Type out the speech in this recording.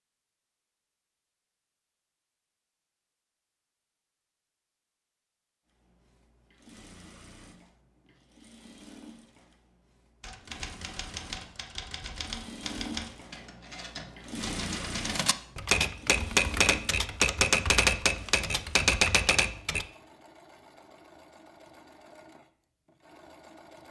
(no speech)